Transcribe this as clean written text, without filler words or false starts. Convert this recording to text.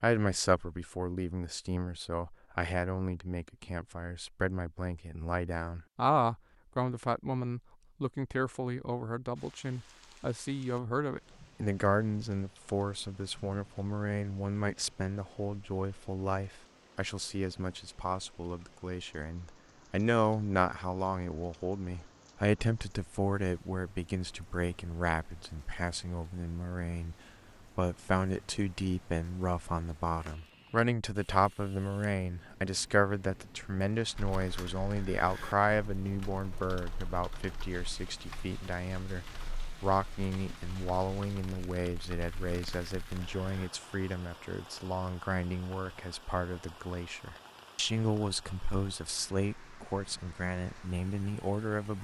I had my supper before leaving the steamer, so I had only to make a campfire, spread my blanket, and lie down. Ah, groaned the fat woman, looking tearfully over her double chin. I see you have heard of it. In the gardens and the forests of this wonderful moraine, one might spend a whole joyful life. I shall see as much as possible of the glacier, and I know not how long it will hold me. I attempted to ford it where it begins to break in rapids and passing over the moraine, but found it too deep and rough on the bottom. Running to the top of the moraine, I discovered that the tremendous noise was only the outcry of a newborn bird about 50 or 60 feet in diameter, rocking and wallowing in the waves it had raised as if enjoying its freedom after its long grinding work as part of the glacier. The shingle was composed of slate, quartz, and granite, named in the order of a